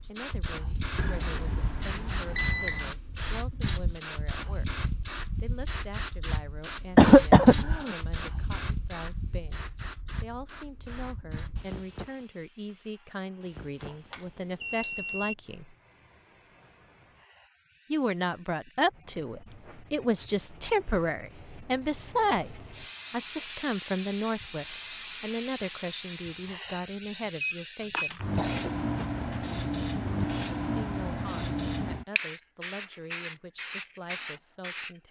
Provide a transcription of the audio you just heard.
In other rooms, where there was a stunning row of windows, girls and women were at work. They looked after Lyra and Annette, him under cotton frows bands. They all seemed to know her, and returned her easy, kindly greetings with an effect of liking. You were not brought up to it. It was just temporary. And besides, I've just come from the Northwick, and another crushing beauty has got in ahead of your Phaethon. Seeing no harm, and others the luxury in which this life was so content.